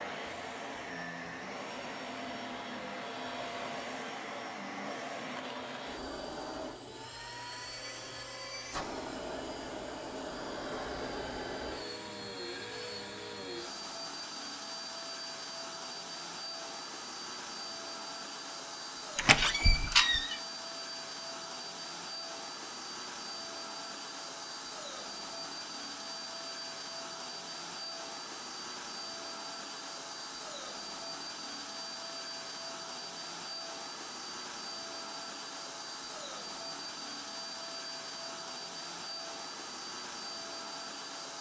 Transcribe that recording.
(no speech)